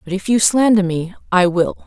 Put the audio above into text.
But if you slander me, I will.